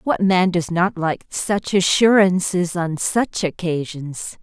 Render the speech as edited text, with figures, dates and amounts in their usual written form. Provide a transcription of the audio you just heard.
What man does not like such assurances on such occasions?